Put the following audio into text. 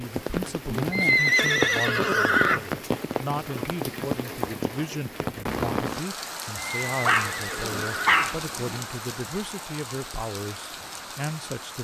the principle of signature one, not indeed according to the division and quantity, since they are incorporeal, but according to the diversity of their powers, and such the